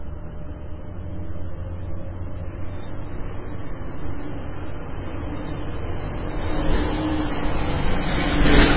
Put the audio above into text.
(no speech)